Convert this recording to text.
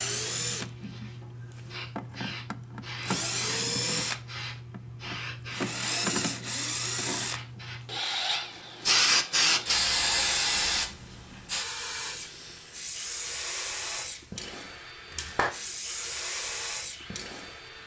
(no speech)